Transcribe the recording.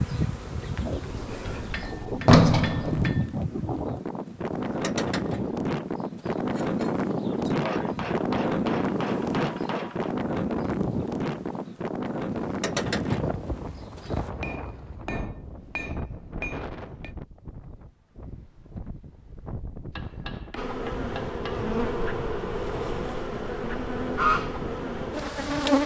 (no speech)